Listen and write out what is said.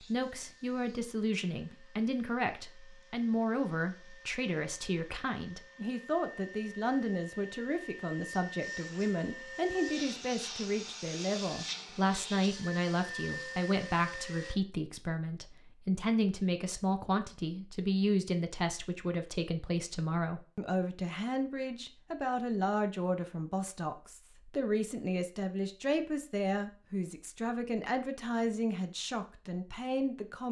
Noakes, you are disillusioning and incorrect, and moreover, traitorous to your kind. He thought that these Londoners were terrific on the subject of women, and he did his best to reach their level. Last night, when I left you, I went back to repeat the experiment, intending to make a small quantity to be used in the test which would have taken place tomorrow. Over to Hanbridge about a large order from Bostock's, the recently established drapers there, whose extravagant advertising had shocked and pained the